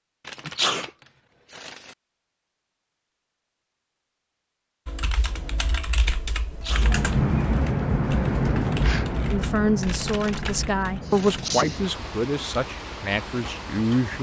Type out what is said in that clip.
Ferns and soar into the sky. It was quite as good as such matters usually.